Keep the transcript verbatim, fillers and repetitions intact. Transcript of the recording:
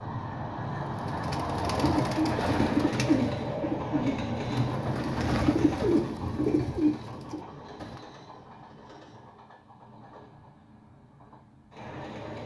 (no speech)